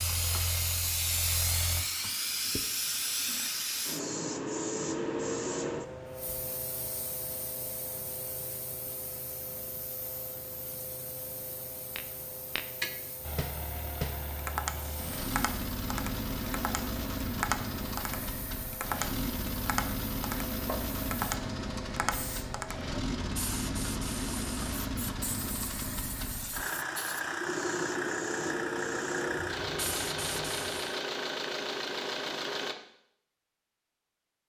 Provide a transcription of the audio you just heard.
(no speech)